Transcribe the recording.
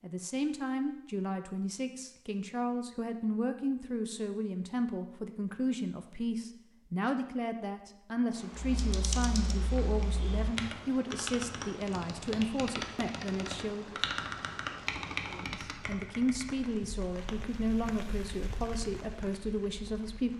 At the same time, July 26, King Charles, who had been working through Sir William Temple for the conclusion of peace, now declared that, unless a treaty was signed before August 11, he would assist the Allies to enforce it. Then it showed, and the king speedily saw that he could no longer pursue a policy opposed to the wishes of his people.